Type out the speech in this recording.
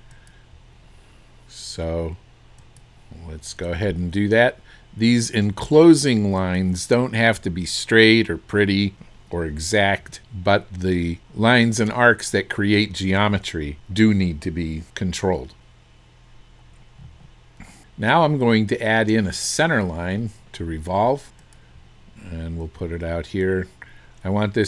So let's go ahead and do that. These enclosing lines don't have to be straight or pretty or exact, but the lines and arcs that create geometry do need to be controlled. Now I'm going to add in a center line to revolve, and we'll put it out here. I want this